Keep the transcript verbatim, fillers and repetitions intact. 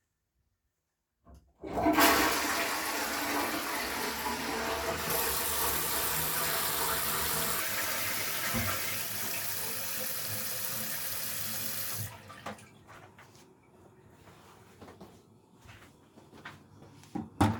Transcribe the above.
(no speech)